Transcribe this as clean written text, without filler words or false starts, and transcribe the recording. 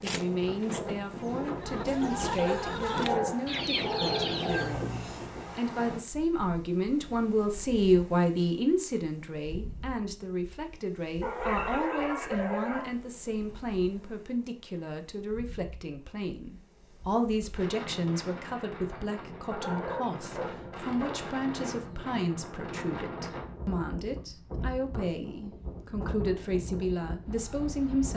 It remains, therefore, to demonstrate that there is no difficulty herein. And by the same argument, one will see why the incident ray and the reflected ray are always in one and the same plane perpendicular to the reflecting plane. All these projections were covered with black cotton cloth, from which branches of pines protruded. Command it, I obey, concluded Fray Sibylla, disposing himself